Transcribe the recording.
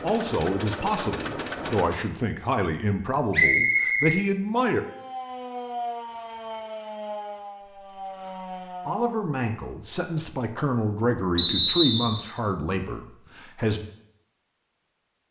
Also, it is possible, though I should think highly improbable, that he admired. Oliver Mankell, sentenced by Colonel Gregory to 3 months' hard labor, has